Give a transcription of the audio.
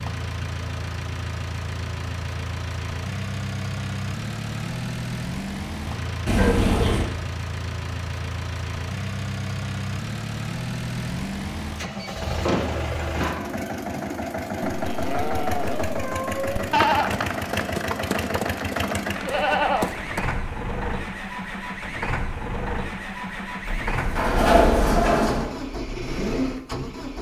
(no speech)